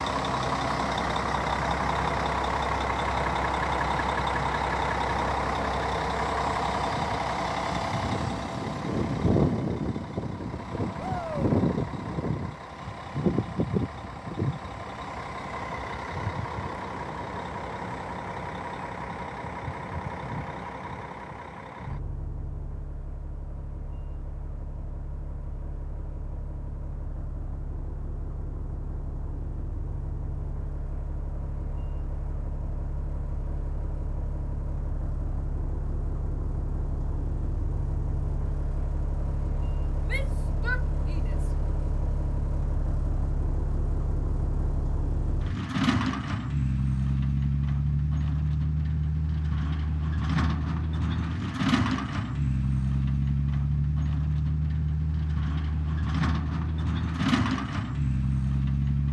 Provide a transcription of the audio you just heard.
(no speech)